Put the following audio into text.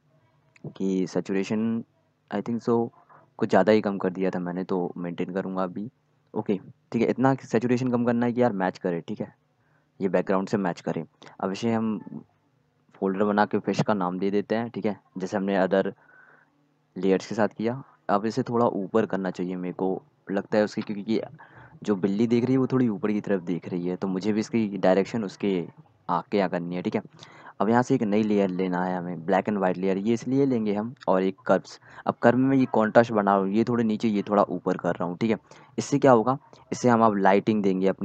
कि saturation I think so कुछ ज़्यादा ही कम कर दिया था मैंने, तो मेंटेन करूँगा अभी। ओके ठीक है, इतना सैचुरेशन कम करना है कि यार मैच करे, ठीक है, ये बैकग्राउंड से मैच करे। अब इसे हम फोल्डर बना के फिश का नाम दे देते हैं, ठीक है, जैसे हमने अदर लेयर्स के साथ किया। अब इसे थोड़ा ऊपर करना चाहिए, मेरे को लगता है उसकी, क्योंकि जो बिल्ली देख रही है वो थोड़ी ऊपर की तरफ देख रही है, तो मुझे भी इसकी डायरेक्शन उसके आँख के यहाँ करनी है, ठीक है। अब यहाँ से एक नई लेयर लेना है हमें, ब्लैक एंड वाइट लेयर, ये इसलिए लेंगे हम, और एक कर्व्स। अब कर्व में ये कॉन्ट्रास्ट बना रहा हूँ, ये थोड़े नीचे, ये थोड़ा ऊपर कर रहा हूँ, ठीक है। इससे क्या होगा, इससे हम अब लाइटिंग देंगे अपनी